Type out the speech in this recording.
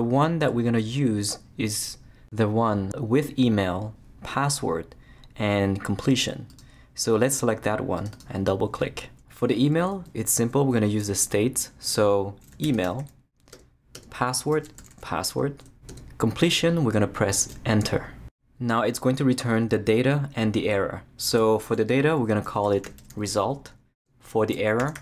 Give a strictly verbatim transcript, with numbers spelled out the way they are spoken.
The one that we're going to use is the one with email, password, and completion. So let's select that one and double click. For the email, it's simple. We're going to use the states. So email, password, password, completion, we're going to press enter. Now it's going to return the data and the error. So for the data, we're going to call it result. For the error,